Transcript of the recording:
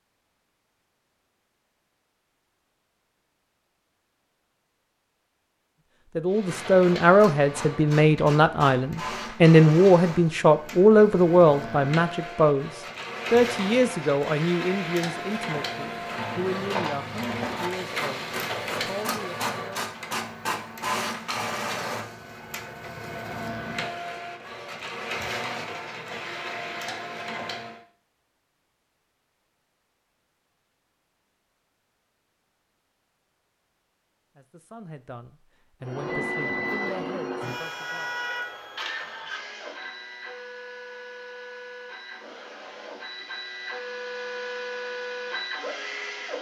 That all the stone arrowheads had been made on that island, and in war had been shot all over the world by magic bows. 30 years ago I knew Indians intimately, who were nearly 100 years old. As the sun had done, and went to sleep in their heads above the ground.